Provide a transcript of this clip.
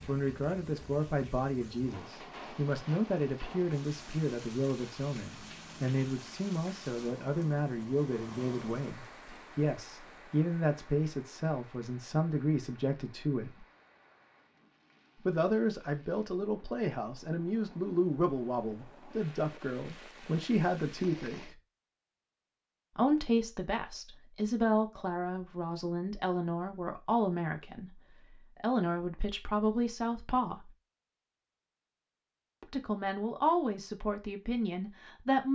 when regarded this glorified body of Jesus, we must note that it appeared and disappeared at the will of its owner, and it would seem also that other matter yielded and gave it way. Yes, even that space itself was in some degree subjected to it. With others, I built a little playhouse and amused Lulu Wibble-Wobble, the duck girl, when she had the toothache. Own taste the best. Isabel, Clara, Rosalind, Eleanor were all American. Eleanor would pitch probably southpaw. Practical men will always support the opinion that